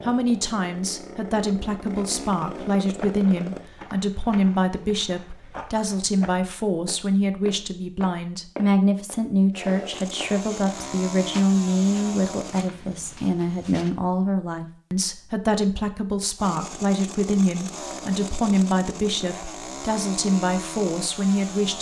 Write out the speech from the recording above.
How many times had that implacable spark lighted within him and upon him by the bishop, dazzled him by force when he had wished to be blind. The magnificent new church had shriveled up to the original mean little edifice Anna had known all her life. Had that implacable spark lighted within him and upon him by the bishop, dazzled him by force when he had wished